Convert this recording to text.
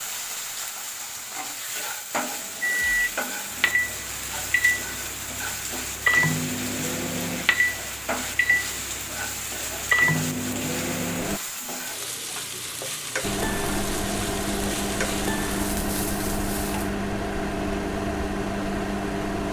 (no speech)